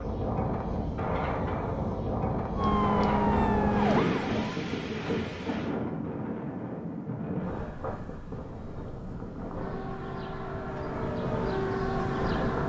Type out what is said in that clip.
(no speech)